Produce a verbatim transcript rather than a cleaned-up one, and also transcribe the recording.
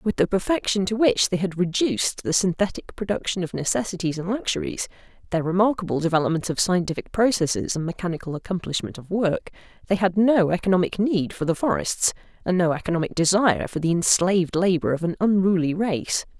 With the perfection to which they had reduced the synthetic production of necessities and luxuries, their remarkable development of scientific processes and mechanical accomplishment of work, they had no economic need for the forests, and no economic desire for the enslaved labour of an unruly race.